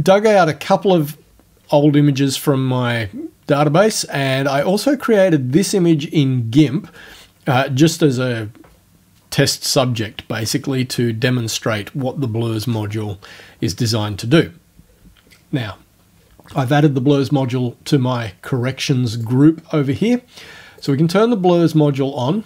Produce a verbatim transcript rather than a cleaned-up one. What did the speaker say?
dug out a couple of old images from my database, and I also created this image in GIMP uh, just as a test subject, basically, to demonstrate what the Blurs module is designed to do. Now, I've added the Blurs module to my corrections group over here. So we can turn the Blurs module on,